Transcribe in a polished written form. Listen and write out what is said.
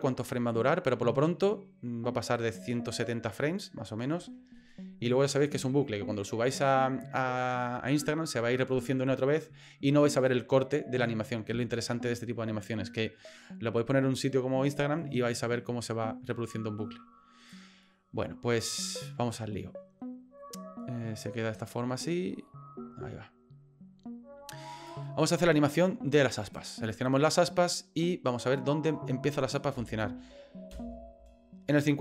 cuántos frames va a durar, pero por lo pronto va a pasar de 170 frames, más o menos. Y luego ya sabéis que es un bucle, que cuando lo subáis a Instagram se va a ir reproduciendo una otra vez y no vais a ver el corte de la animación, que es lo interesante de este tipo de animaciones, que lo podéis poner en un sitio como Instagram y vais a ver cómo se va reproduciendo un bucle. Bueno, pues vamos al lío. Se queda de esta forma así. Ahí va. Vamos a hacer la animación de las aspas. Seleccionamos las aspas y vamos a ver dónde empiezan las aspas a funcionar. En el 50